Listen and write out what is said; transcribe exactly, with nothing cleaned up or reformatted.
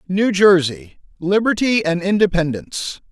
New Jersey, Liberty and Independence.